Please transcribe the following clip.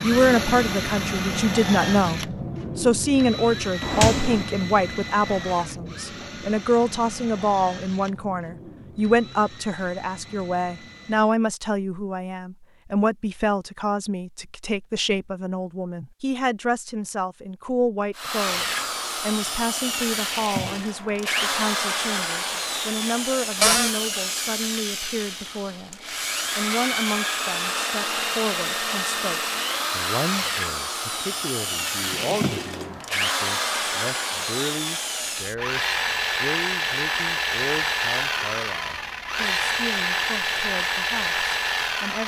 You were in a part of the country which you did not know. So seeing an orchard, all pink and white with apple blossoms, and a girl tossing a ball in one corner, you went up to her to ask your way. Now I must tell you who I am, and what befell to cause me to take the shape of an old woman. He had dressed himself in cool white clothes, and was passing through the hall on his way to the council chamber, when a number of young nobles suddenly appeared before him, and one amongst them stepped forward and spoke. One will particularly do all you do, less burly, bearish, making old Tom Carlyle. He was stealing close towards the house, and